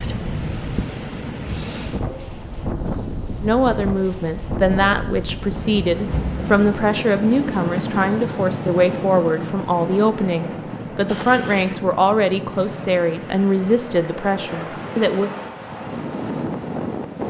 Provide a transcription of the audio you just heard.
No other movement than that which proceeded from the pressure of newcomers trying to force their way forward from all the openings, but the front ranks were already close serried and resisted the pressure that would